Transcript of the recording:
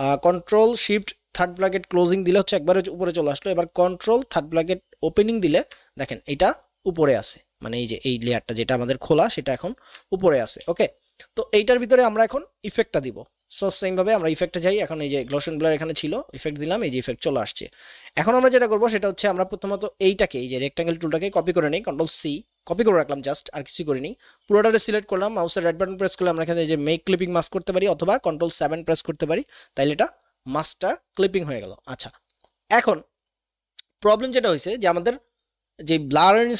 Control shift third bracket closing দিলে হচ্ছে একবারে উপরে চলে আসলো। এবার কন্ট্রোল থার্ড ব্র্যাকেট ওপেনিং দিলে দেখেন এটা উপরে আছে, মানে এই যে এই লেয়ারটা যেটা আমাদের খোলা সেটা এখন উপরে আছে। ওকে, তো এইটার ভিতরে আমরা এখন ইফেক্টটা দিব। সো সেম ভাবে আমরা ইফেক্টে যাই। এখন এই যে গ্লোশন ব্লার এখানে ছিল, ইফেক্ট দিলাম, এই যে ইফেক্ট চলে আসছে। এখন আমরা যেটা করব সেটা হচ্ছে আমরা প্রথমত এইটাকে, এই যে রেক্ট্যাঙ্গেল টুলটাকে কপি করে নেই, কন্ট্রোল সি কপি করে রাখলাম, জাস্ট আর কিছু করিনি। পুরোটারে সিলেক্ট করলাম, মাউসের রাইট বাটন প্রেস করলে আমরা এখানে যে মেক ক্লিপিং মাস্ক করতে পারি অথবা কন্ট্রোল 7 প্রেস করতে পারি, তাইলে এটা মাস্কটা ক্লিপিং হয়ে গেল। আচ্ছা, এখন প্রবলেম যেটা হয়েছে যে আমাদের যে ব্লার